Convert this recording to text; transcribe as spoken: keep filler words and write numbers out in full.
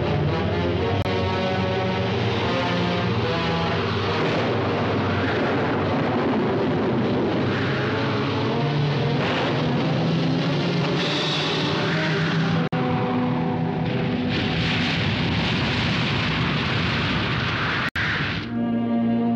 (no speech)